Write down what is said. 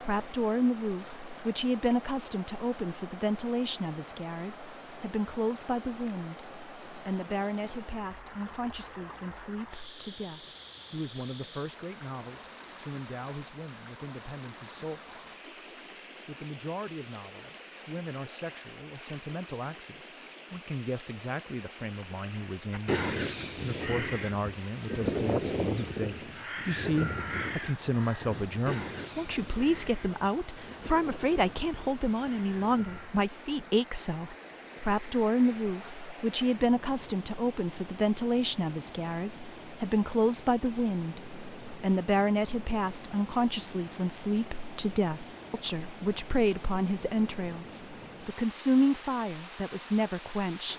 trapdoor in the roof, which he had been accustomed to open for the ventilation of his garret, had been closed by the wind, and the baronet had passed unconsciously from sleep to death. He was one of the first great novelists to endow his women with independence of soul. With the majority of novelists, women are sexual or sentimental accidents. One can guess exactly the frame of mind he was in the course of an argument with Dostoevsky. He said, "You see, I consider myself a German." "Won't you please get them out? For I'm afraid I can't hold them on any longer. My feet ache so." Trapdoor in the roof, which he had been accustomed to open for the ventilation of his garret, had been closed by the wind, and the baronet had passed unconsciously from sleep to death. Vulture which preyed upon his entrails, the consuming fire that was never quenched.